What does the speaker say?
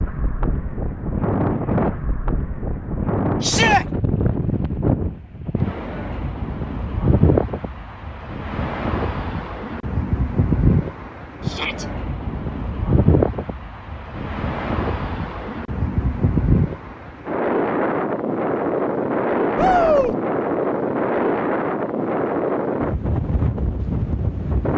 Shit! Shit! Woo!